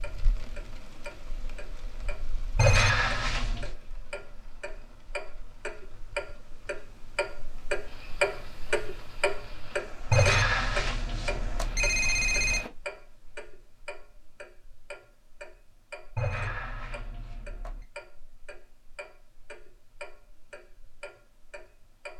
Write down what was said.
(no speech)